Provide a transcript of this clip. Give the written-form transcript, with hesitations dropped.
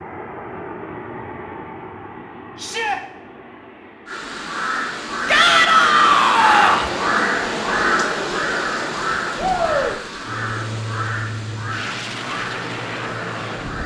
Shit! Got him!